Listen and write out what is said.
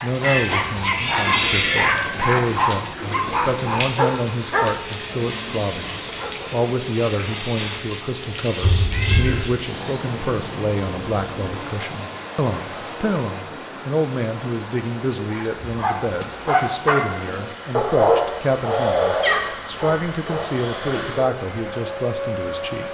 No, returned Monte Cristo, pale as death, pressing one hand on his heart with still its throbbing, while with the other he pointed to a crystal cupboard, beneath which a silken purse lay on a black velvet cushion. Penelon! An old man who was digging busily at one of the beds stuck his spade in the earth, and approached, cap in hand, striving to conceal a quid of tobacco he had just thrust into his cheek.